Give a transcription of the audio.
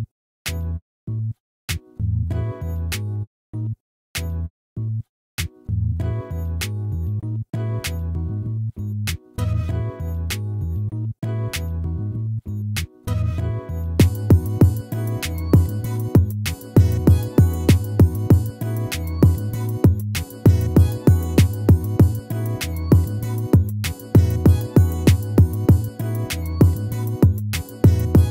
(no speech)